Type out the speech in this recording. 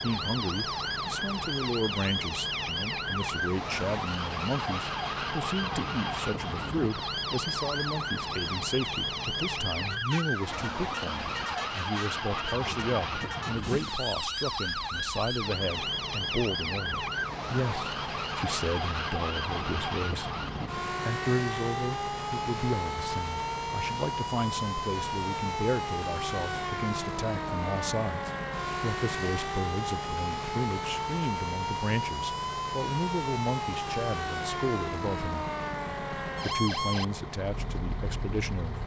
Being hungry, he swam to the lower branches, and, amidst the great chattering of the monkeys, proceeded to eat such of the fruit as he saw the monkeys ate in safety. But this time Nemo was too quick for him, and he was but partially up when a great paw struck him on the side of the head and bowled him over. "Yes," she said in a dull, hopeless voice. "After it is over, it will be all the same. I should like to find some place where we can barricade ourselves against attack from all sides." Raucous-voiced birds of brilliant plumage screamed among the branches, while innumerable monkeys chattered and scolded above him. The two planes attached to the Expeditionary